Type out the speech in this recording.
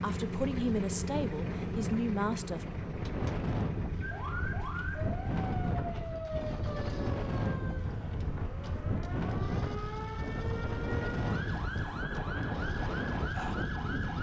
After putting him in a stable, his new master